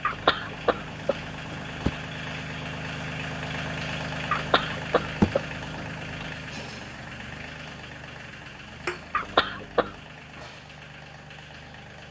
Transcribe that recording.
(no speech)